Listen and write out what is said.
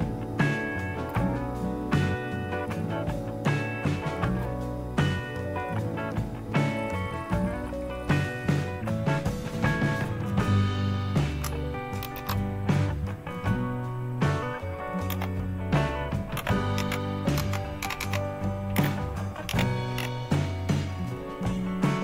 (no speech)